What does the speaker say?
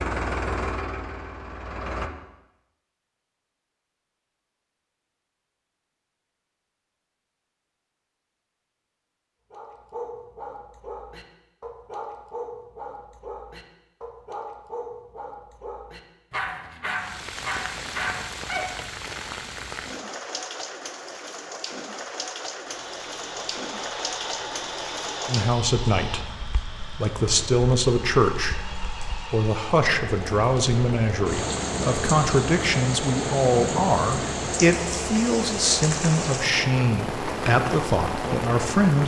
House at night, like the stillness of a church, or the hush of a drowsing menagerie. Of contradictions we all are, it feels a symptom of shame at the thought that our friend